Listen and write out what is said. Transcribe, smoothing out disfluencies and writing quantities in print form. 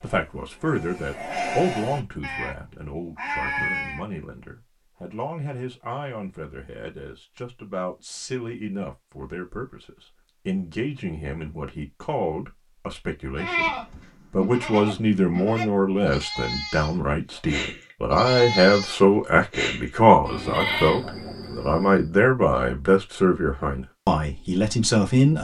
The fact was further that Old Longtooth Rat, an old sharper and moneylender, had long had his eye on Featherhead as just about silly enough for their purposes, engaging him in what he called a speculation, but which was neither more nor less than downright stealing. But I have so acted because I felt that I might thereby best serve your highness. Why, he let himself in